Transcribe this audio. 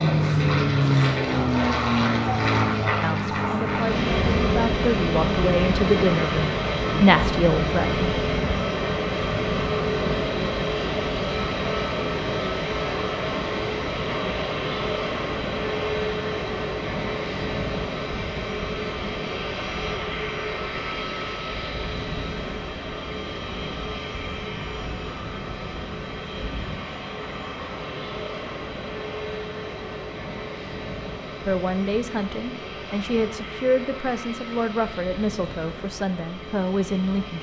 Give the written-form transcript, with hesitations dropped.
Announced as the party ended, Bradbury walked away into the dinner room. Nasty old Freddy. For one day's hunting, and she had secured the presence of Lord Rufford at Mistletoe for Sunday, was in Lincolnshire.